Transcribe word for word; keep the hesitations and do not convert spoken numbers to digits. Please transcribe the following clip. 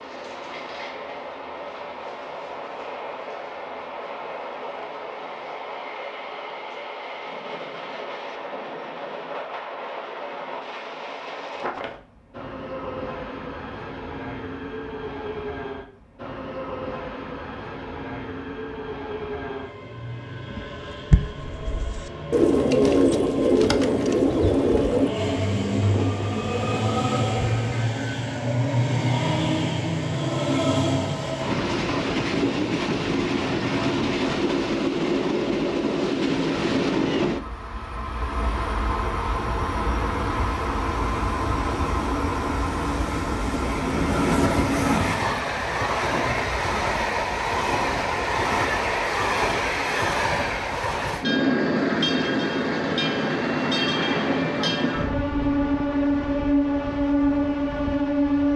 (no speech)